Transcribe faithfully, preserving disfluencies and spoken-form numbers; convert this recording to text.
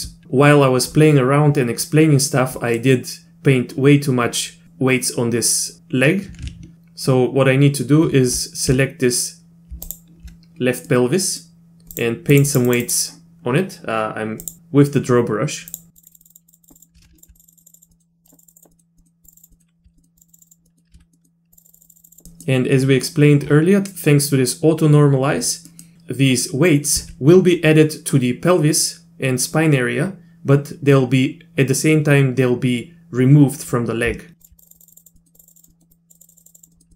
while I was playing around and explaining stuff, I did paint way too much weights on this leg. So what I need to do is select this left pelvis and paint some weights on it. Uh, I'm with the draw brush. And as we explained earlier, thanks to this auto normalize, these weights will be added to the pelvis and spine area, but they'll be, at the same time, they'll be removed from the leg.